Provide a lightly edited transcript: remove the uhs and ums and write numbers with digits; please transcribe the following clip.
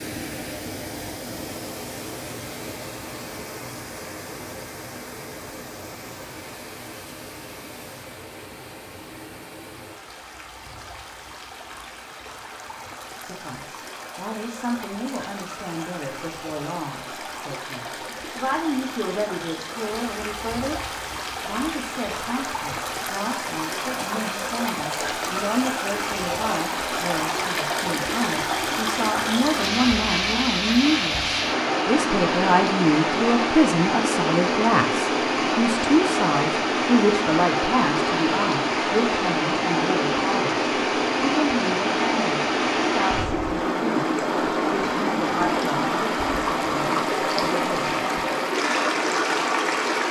That is something you will understand better before long, said he. Why do you feel ready to explore a little further? Barnabas said softly, lost in a certain understanding, and on the float to the right, where he was coming on, he saw more than one man lying moveless. This paper I viewed through a prism of solid glass, whose two sides, through which the light passed to the eye, were plain and very polished. Even he was